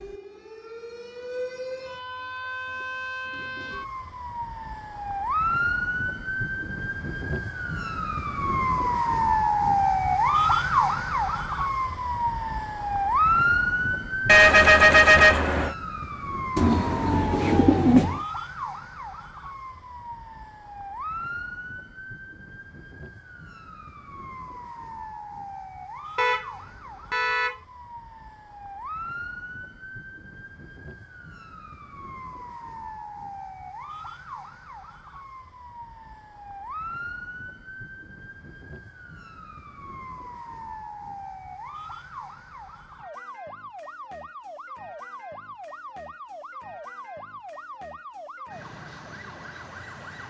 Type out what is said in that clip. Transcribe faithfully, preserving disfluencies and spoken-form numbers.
(no speech)